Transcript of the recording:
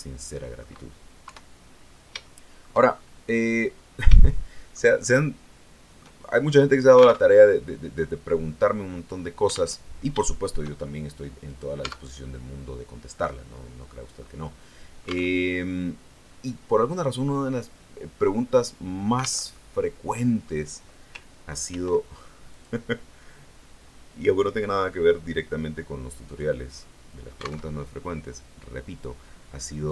sincera gratitud. Ahora, hay mucha gente que se ha dado la tarea de preguntarme un montón de cosas, y por supuesto yo también estoy en toda la disposición del mundo de contestarlas, no crea usted que no. Y por alguna razón una de las preguntas más frecuentes ha sido, y aunque no tenga nada que ver directamente con los tutoriales, de las preguntas más frecuentes, repito, ha sido